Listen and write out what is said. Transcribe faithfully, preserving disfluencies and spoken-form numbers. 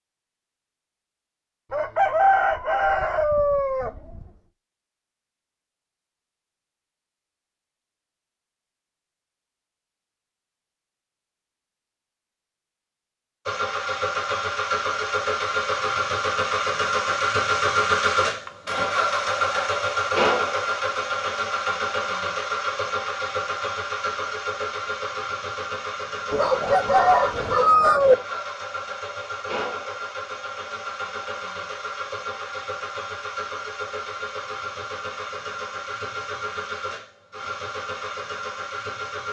(no speech)